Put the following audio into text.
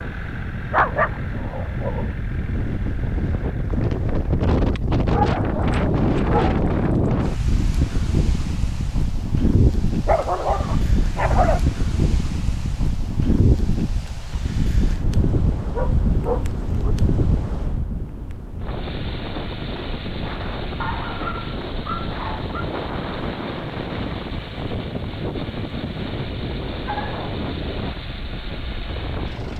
(no speech)